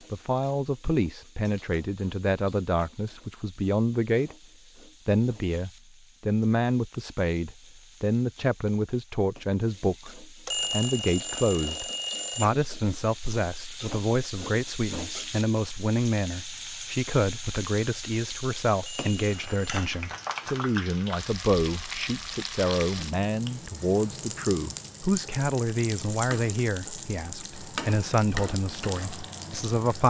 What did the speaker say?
The files of police penetrated into that other darkness which was beyond the gate, then the bier, then the man with the spade, then the chaplain with his torch and his book, and the gate closed. Modest and self-possessed, with a voice of great sweetness and a most winning manner, she could, with the greatest ease to herself, engage their attention. Illusion, like a bow, shoots its arrow, man towards the true. "Whose cattle are these, and why are they here?" he asked, and his son told him the story. "This is of a